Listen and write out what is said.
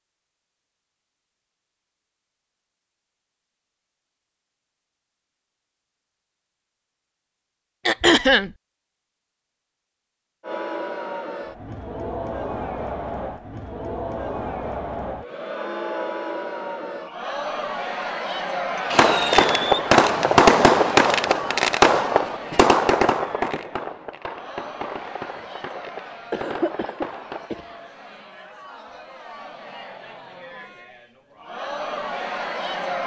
(no speech)